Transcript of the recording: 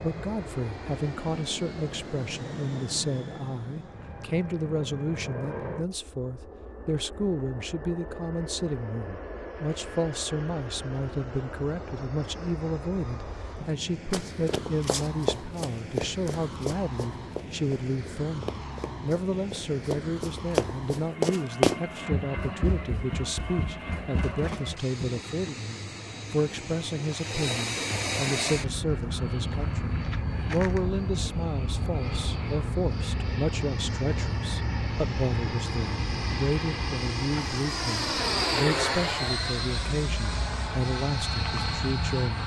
But Godfrey, having caught a certain expression in the said eye, came to the resolution that thenceforth their schoolroom should be the common sitting room. Much false surmise might have been corrected and much evil avoided, had she put it in Letty's power to show how gladly she would leave Thornhill. Nevertheless, Sir Gregory was there, and did not lose the excellent opportunity which a speech at the breakfast table afforded him, for expressing his opinion on the civil service of his country. Nor were Linda's smiles false or forced, much less treacherous. Butwater was there, radiant in a new blue coat, made specially for the occasion, and elastic with true joy.